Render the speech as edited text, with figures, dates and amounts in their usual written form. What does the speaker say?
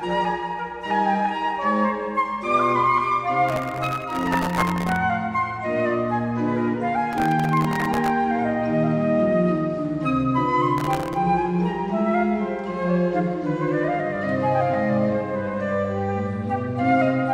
(no speech)